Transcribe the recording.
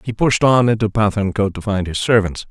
He pushed on into Pathan Kot to find his servants.